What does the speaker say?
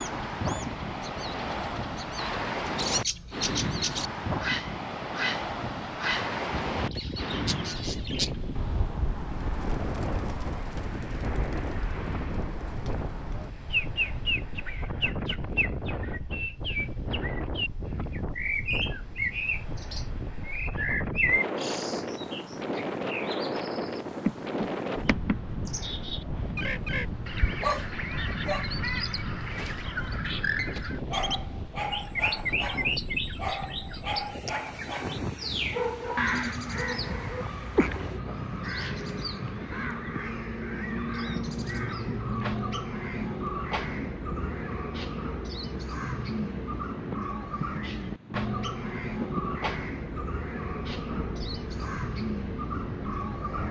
(no speech)